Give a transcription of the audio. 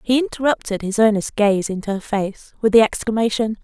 He interrupted his earnest gaze into her face with the exclamation,